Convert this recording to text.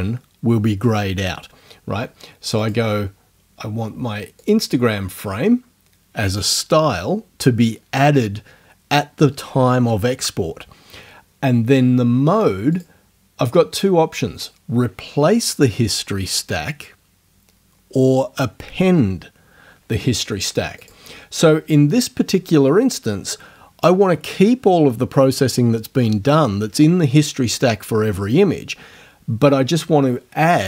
will be grayed out, right? So I want my Instagram frame as a style to be added at the time of export. And then the mode, I've got two options: replace the history stack or append the history stack. So in this particular instance, I want to keep all of the processing that's been done that's in the history stack for every image, but I just want to add